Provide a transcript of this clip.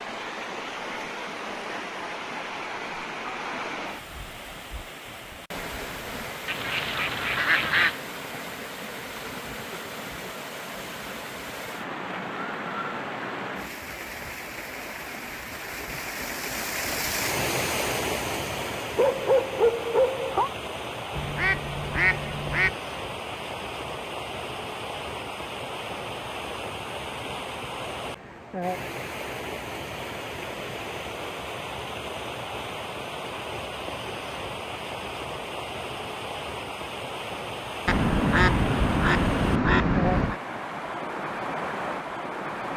(no speech)